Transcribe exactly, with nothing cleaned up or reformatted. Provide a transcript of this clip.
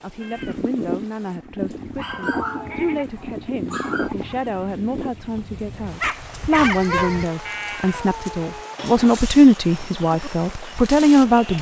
As he left that window, Nana had closed it quickly. Too late to catch him, for Shadow had not had time to get out. Slam went the window and snapped it off. It was an opportunity, his wife felt, for telling him about the